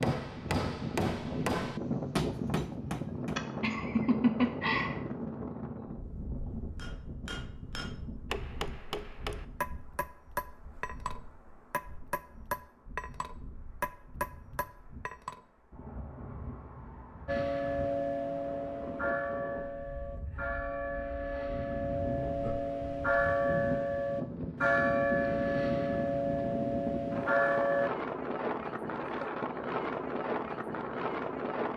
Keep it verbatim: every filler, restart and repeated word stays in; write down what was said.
(no speech)